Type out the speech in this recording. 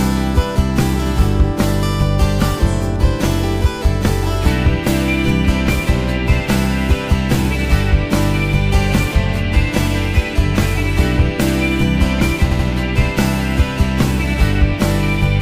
(no speech)